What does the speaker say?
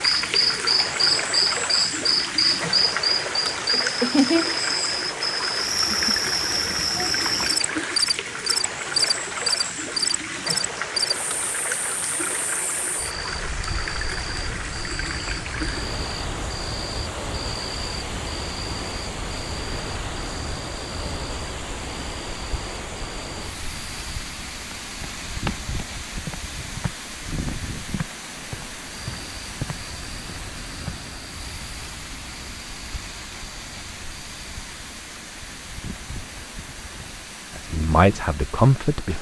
Might have the comfort